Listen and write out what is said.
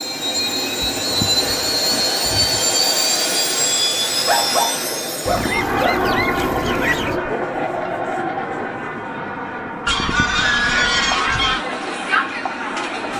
(no speech)